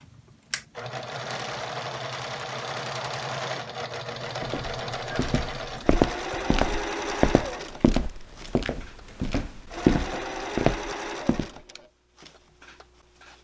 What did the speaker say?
(no speech)